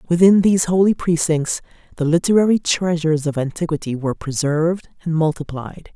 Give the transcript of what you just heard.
Within these holy precincts, the literary treasures of antiquity were preserved and multiplied.